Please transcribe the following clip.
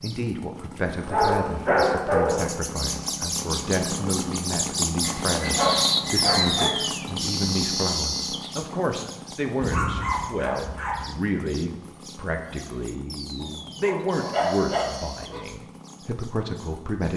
Indeed, what could better prepare them for the supreme sacrifice, and for a death remotely met in these prayers, this music, and even these flowers? Of course, they weren't, well, really, practically, they weren't worth buying. Hypocritical premeditation.